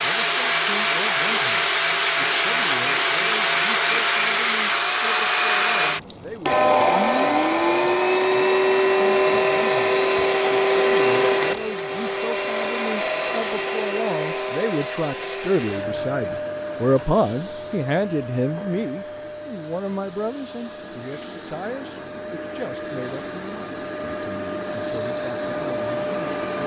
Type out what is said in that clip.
Trot sturdily beside me, whereupon he handed me one of my brothers, and the extra tires, which just made up the ride.